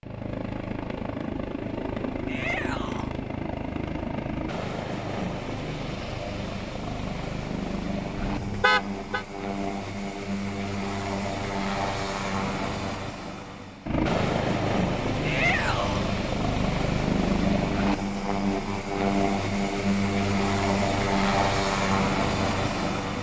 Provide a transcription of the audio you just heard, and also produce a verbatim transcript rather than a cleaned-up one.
(no speech)